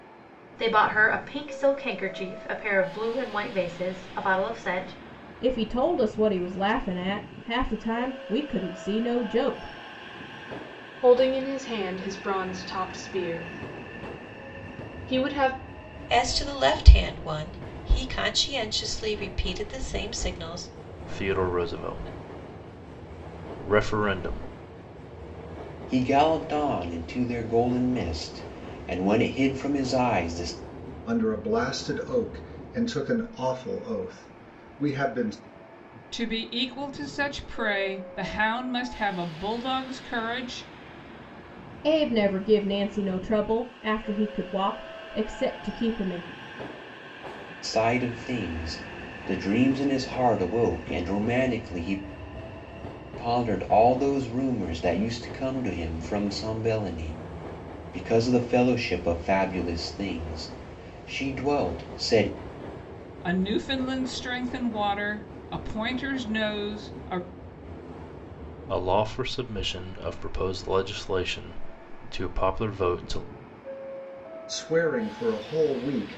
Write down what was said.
They bought her a pink silk handkerchief, a pair of blue and white vases, a bottle of scent. If he told us what he was laughing at, half the time we couldn't see no joke. Holding in his hand his bronze-topped spear. He would have... As to the left-hand one, he conscientiously repeated the same signals. Theodore Roosevelt. Referendum. He galloped on into their golden mist, and when it hid from his eyes under a blasted oak, and took an awful oath. We have been... To be equal to such prey, the hound must have a bulldog's courage. Abe never give Nancy no trouble after he could walk, except to keep him in sight of things. The dreams in his heart awoke, and romantically he pondered all those rumors that used to come to him from Sambelany. Because of the fellowship of fabulous things, she dwelt, said, a Newfoundland's strength in water, a pointer's nose, a law for submission of proposed legislation to a popular vote to... Swearing for a whole week